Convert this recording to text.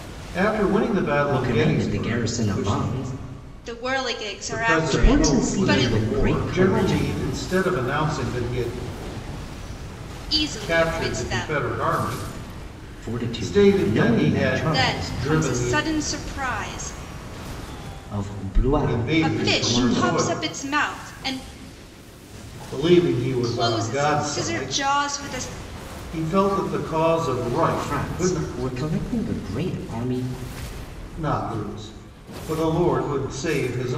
After winning the Battle of Gettysburg, the garrison of Mons, the whirligigs are after it. General Meade, instead of announcing that he had captured the Confederate Army, stated that he had driven a sudden surprise. A fish pops up its mouth and believing he was on God's side, jaws with a... He felt that the cause of France were collecting a great army, not lose, for the Lord would save his